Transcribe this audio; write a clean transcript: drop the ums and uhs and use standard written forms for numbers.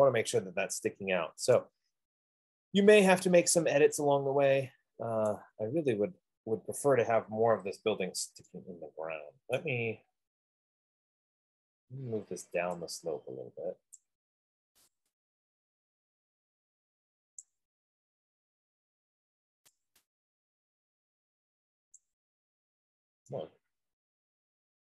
want to make sure that that's sticking out. So you may have to make some edits along the way. I really would prefer to have more of this building sticking in the ground. Let me move this down the slope a little bit. Come on.